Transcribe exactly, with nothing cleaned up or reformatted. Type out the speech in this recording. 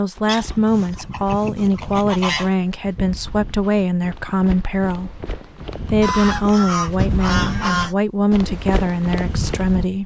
those last moments all inequality of rank had been swept away in their common peril. They had been only a white man and a white woman together in their extremity.